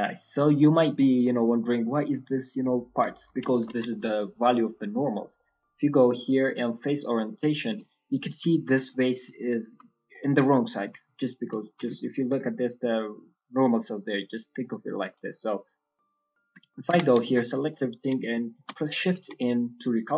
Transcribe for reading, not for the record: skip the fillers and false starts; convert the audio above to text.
So you might be, wondering, why is this, parts? Because this is the value of the normals. If you go here in face orientation, you can see this face is in the wrong side, just if you look at this, the normals are there, just think of it like this. So if I go here, select everything and press Shift in to recalculate.